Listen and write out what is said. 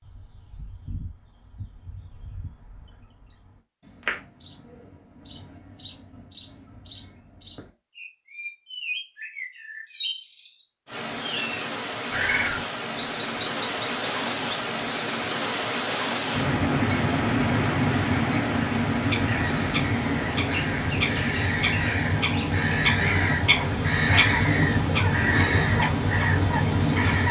(no speech)